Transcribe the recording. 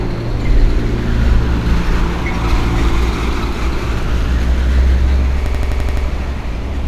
(no speech)